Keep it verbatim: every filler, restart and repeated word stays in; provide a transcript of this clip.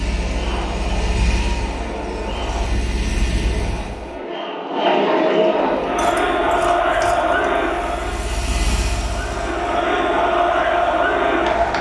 (no speech)